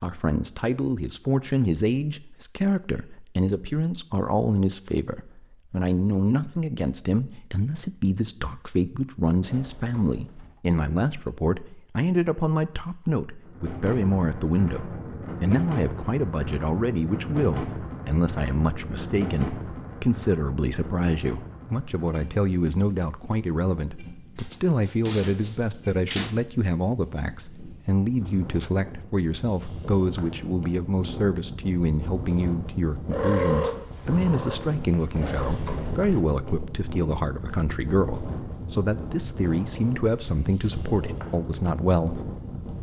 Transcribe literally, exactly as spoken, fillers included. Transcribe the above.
Our friend's title, his fortune, his age, his character, and his appearance are all in his favor, and I know nothing against him unless it be this dark fate which runs in his family. In my last report, I ended upon my top note with Barrymore at the window, and now I have quite a budget already which will, unless I am much mistaken, considerably surprise you. Much of what I tell you is no doubt quite irrelevant, but still I feel that it is best that I should let you have all the facts, and leave you to select for yourself those which will be of most service to you in helping you to your conclusions. The man is a striking-looking fellow, very well equipped to steal the heart of a country girl, so that this theory seemed to have something to support it. All was not well.